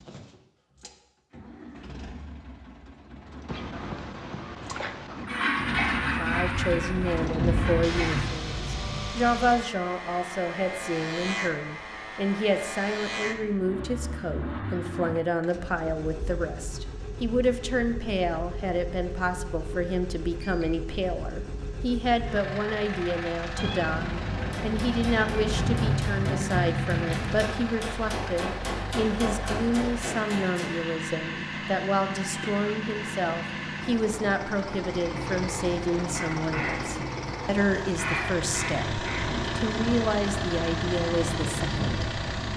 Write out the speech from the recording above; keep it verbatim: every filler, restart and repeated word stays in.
Five chosen men in the four uniforms. Jean Valjean also had seen and heard, and he had silently removed his coat and flung it on the pile with the rest. He would have turned pale had it been possible for him to become any paler. He had but one idea now, to die, and he did not wish to be turned aside from it, but he reflected, in his gloomy somnambulism, that while destroying himself, he was not prohibited from saving someone else. Better is the first step. To realize the ideal is the second.